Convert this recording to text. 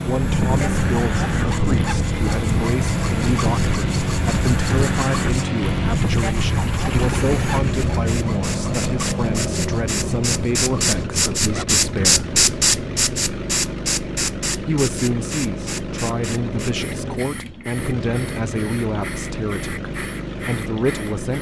One Thomas Wilson, a priest who had embraced the new doctrine, had been terrified into an abjuration, and was so haunted by remorse that his friends dreaded some fatal effects of his despair. He was soon seized, tried in the bishop's court, and condemned as a relapsed heretic, and the writ was sent